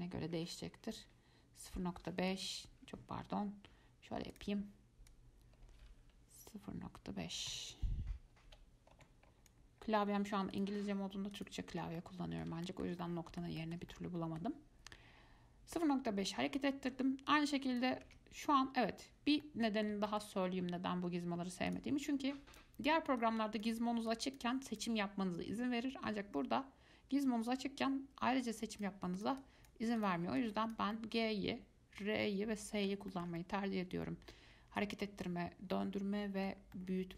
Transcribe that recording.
göre değişecektir. 0.5 çok pardon. Şöyle yapayım. 0.5. Klavyem şu an İngilizce modunda, Türkçe klavye kullanıyorum ancak o yüzden noktanın yerini bir türlü bulamadım. 0.5 hareket ettirdim. Aynı şekilde şu an evet bir nedenini daha söyleyeyim neden bu gizmoları sevmediğimi. Çünkü diğer programlarda gizmonuz açıkken seçim yapmanıza izin verir. Ancak burada gizmonuz açıkken ayrıca seçim yapmanıza izin vermiyor. O yüzden ben G'yi, R'yi ve S'yi kullanmayı tercih ediyorum. Hareket ettirme, döndürme ve büyütme